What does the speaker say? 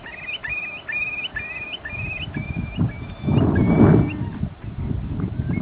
(no speech)